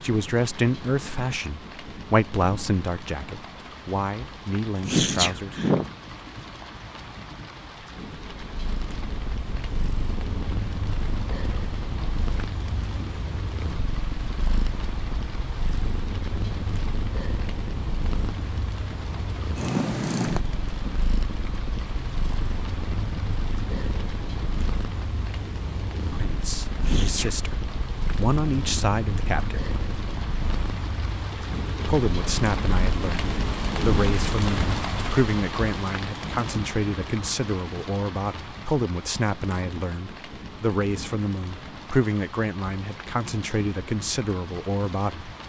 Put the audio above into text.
She was dressed in Earth fashion, white blouse and dark jacket, wide, knee-length trousers. Prince and his sister, one on each side of the captive. Told him what Snap and I had learned, the rays from the moon, proving that Grantline had concentrated a considerable ore body. Told him what Snap and I had learned, the rays from the moon, proving that Grantline had concentrated a considerable ore body.